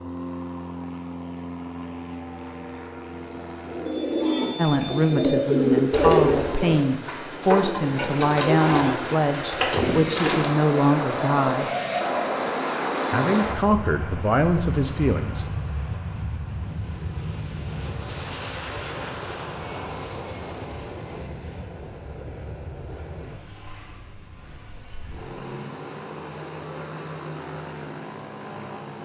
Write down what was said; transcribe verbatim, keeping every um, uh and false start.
Violent rheumatism and intolerable pain forced him to lie down on the sledge, which he could no longer guide. Having conquered the violence of his feelings,